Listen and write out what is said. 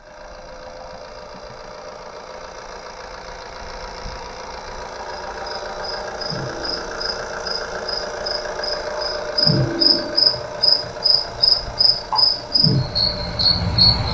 (no speech)